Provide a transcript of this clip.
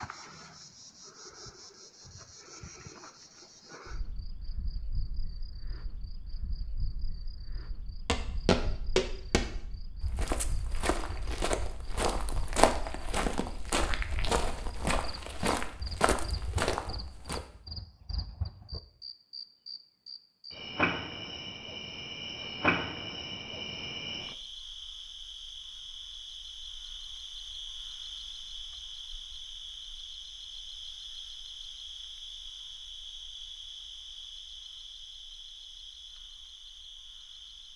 (no speech)